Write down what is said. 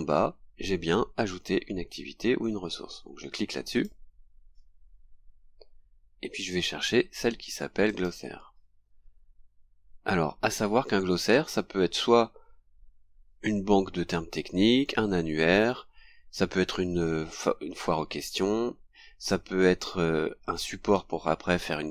En bas, j'ai bien ajouté une activité ou une ressource. Donc je clique là-dessus. Et puis je vais chercher celle qui s'appelle glossaire. Alors, à savoir qu'un glossaire, ça peut être soit une banque de termes techniques, un annuaire, ça peut être une foire aux questions, ça peut être un support pour après faire une